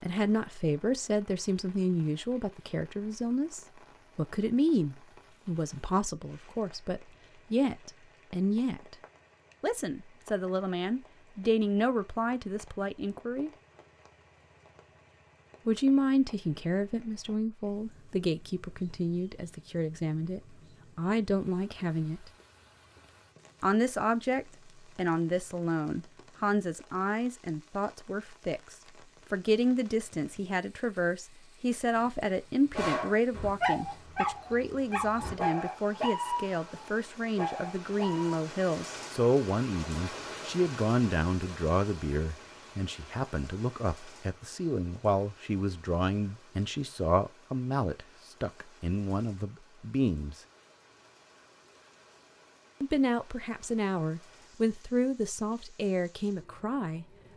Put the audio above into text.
And had not Faber said there seemed something unusual about the character of his illness? What could it mean? It was impossible, of course, but yet, and yet. "Listen," said the little man, deigning no reply to this polite inquiry. "Would you mind taking care of it, Mr. Wingfold?" the gatekeeper continued as the curate examined it. "I don't like having it." On this object, and on this alone, Hans's eyes and thoughts were fixed. Forgetting the distance he had to traverse, he set off at an impudent rate of walking, which greatly exhausted him before he had scaled the first range of the green and low hills. So one evening she had gone down to draw the beer, and she happened to look up at the ceiling while she was drawing, and she saw a mallet stuck in one of the beams. He'd been out perhaps an hour, when through the soft air came a cry,